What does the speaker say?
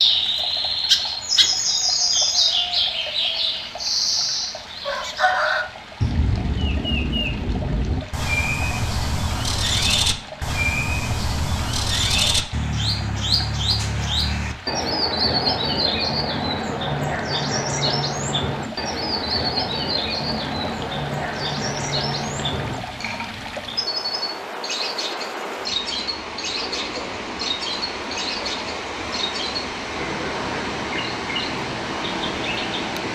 (no speech)